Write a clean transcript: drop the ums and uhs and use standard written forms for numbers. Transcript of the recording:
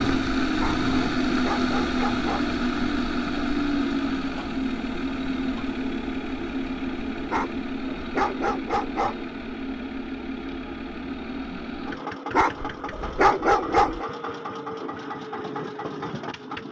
(no speech)